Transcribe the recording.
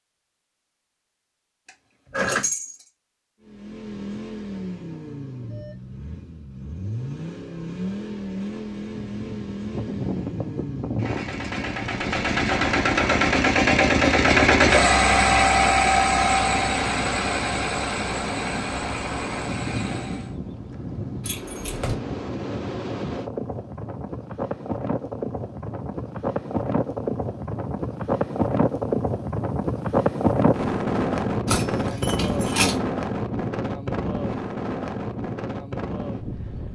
(no speech)